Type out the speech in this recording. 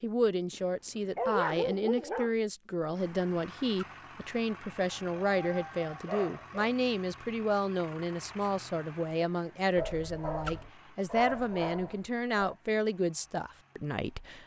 He would, in short, see that I, an inexperienced girl, had done what he, a trained professional writer, had failed to do. My name is pretty well known, in a small sort of way, among editors and the like, as that of a man who can turn out fairly good stuff. Night.